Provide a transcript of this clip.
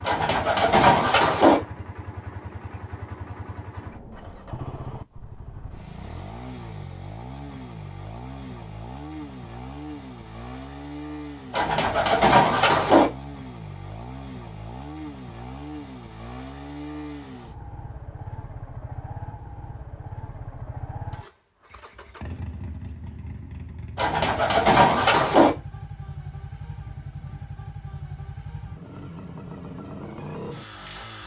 (no speech)